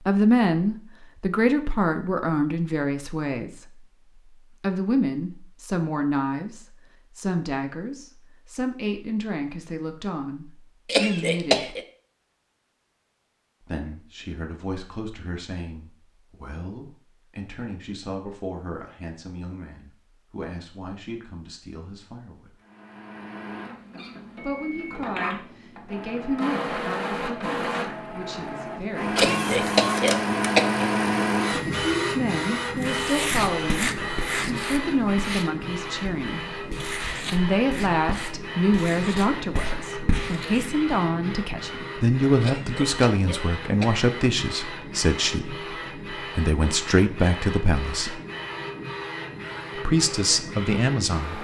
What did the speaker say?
Of the men, the greater part were armed in various ways. Of the women, some wore knives, some daggers, some ate and drank as they looked on, and knitted. Then she heard a voice close to her saying, "Well?" And turning, she saw before her a handsome young man, who asked why she had come to steal his firewood. But when he cried, they gave him milk out of the pickles, which he was very angry. The king's men, who were still following, heard the noise of the monkeys cheering, and they at last knew where the doctor was, and hastened on to catch him. "Then you will have to do scullion's work and wash up dishes," said she, and they went straight back to the palace. Priestess of the Amazon